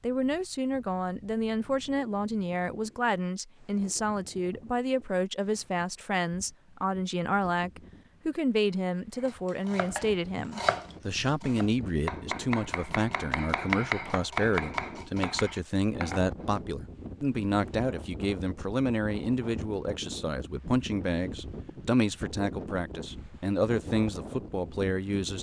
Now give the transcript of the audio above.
They were no sooner gone than the unfortunate Laudonnière was gladdened in his solitude by the approach of his fast friends, Ottigny and Arlac, who conveyed him to the fort and reinstated him. The shopping inebriate is too much of a factor in our commercial prosperity to make such a thing as that popular. Wouldn't be knocked out if you gave them preliminary individual exercise with punching bags, dummies for tackle practice, and other things the football player uses